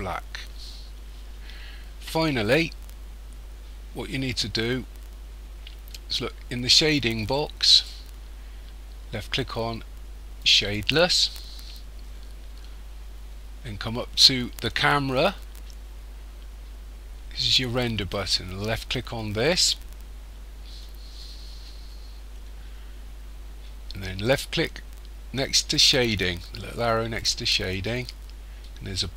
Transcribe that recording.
black. Finally, what you need to do is look in the shading box, left click on shadeless, and come up to the camera. This is your render button. Left click on this, and then left click next to shading, the little arrow next to shading, and there's a